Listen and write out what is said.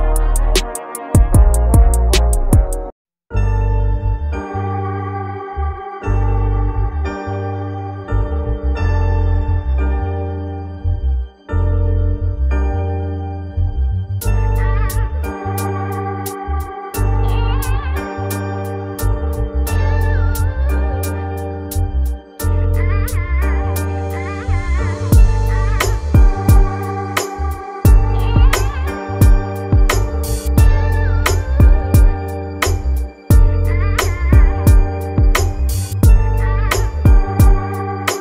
(no speech)